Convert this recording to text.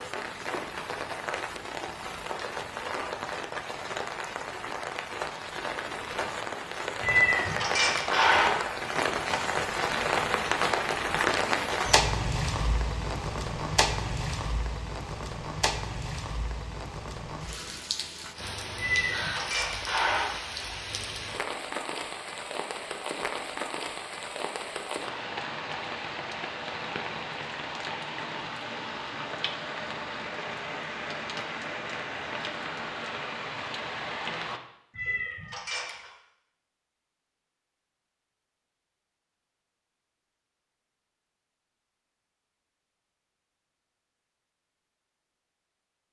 (no speech)